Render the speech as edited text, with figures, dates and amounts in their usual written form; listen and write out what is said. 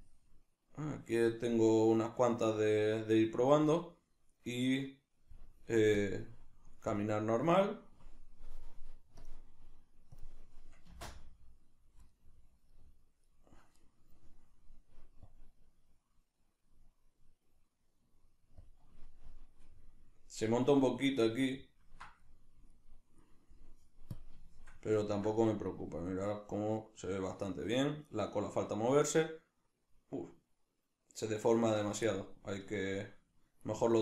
Aquí tengo unas cuantas de ir probando y caminar normal. Se monta un poquito aquí, pero tampoco me preocupa. Mirad cómo se ve bastante bien. La cola falta moverse. Se deforma demasiado. Hay que mejor lo